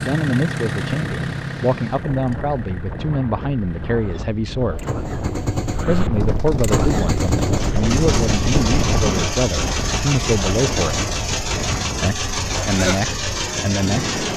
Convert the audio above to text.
Down in the midst was the champion, walking up and down proudly with 2 men behind him to carry his heavy sword. Presently the poor brother did want something, and knew it wasn't any use to go to his brother. He must go below for it. Next, and the next, and the next,